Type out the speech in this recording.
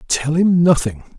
Tell him nothing.